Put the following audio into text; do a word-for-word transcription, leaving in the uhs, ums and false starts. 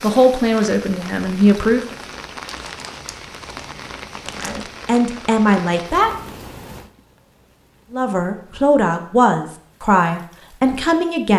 The whole plan was open to him, and he approved. And am I like that? Lover, Clodagh was, cry, and coming again.